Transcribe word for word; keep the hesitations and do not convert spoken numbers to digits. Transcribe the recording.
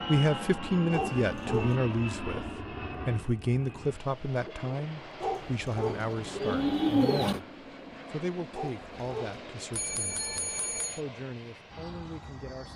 We have fifteen minutes yet to win or lose with, and if we gain the cliff top in that time, we shall have an hour's start, or more, for they will take all that to search the map. So journey, if only we can get our